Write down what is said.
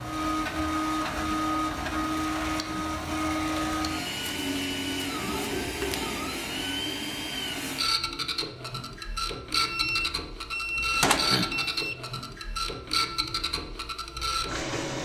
(no speech)